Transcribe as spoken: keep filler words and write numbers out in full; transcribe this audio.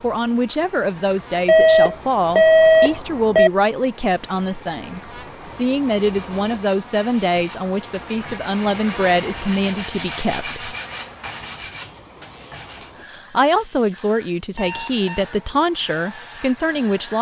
For on whichever of those days it shall fall, Easter will be rightly kept on the same, seeing that it is one of those seven days on which the Feast of Unleavened Bread is commanded to be kept. I also exhort you to take heed that the tonsure, concerning which